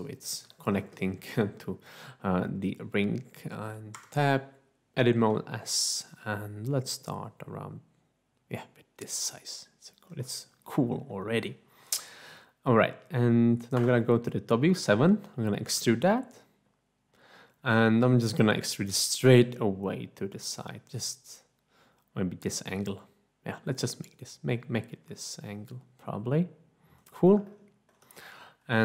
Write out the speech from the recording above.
So it's connecting to the ring, and tap edit mode S, and let's start around with this size. It's cool already. All right, and I'm gonna go to the W7. I'm gonna extrude that, and I'm just gonna extrude it straight away to the side, just maybe this angle. Yeah, let's just make it this angle probably. Cool.